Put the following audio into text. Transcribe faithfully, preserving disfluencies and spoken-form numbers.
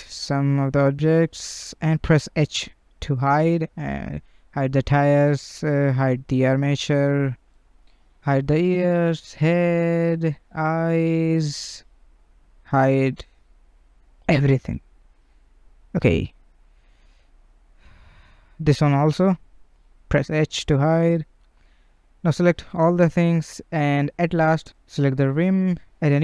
some of the objects and press H to hide, and hide the tires, uh, hide the armature, hide the ears, head, eyes, hide everything. Okay, this one also, press H to hide. Now select all the things, and at last select the rim at any